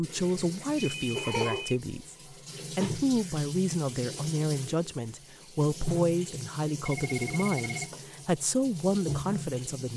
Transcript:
who chose a wider field for their activities, and who, by reason of their unerring judgment, well-poised and highly cultivated minds, had so won the confidence of the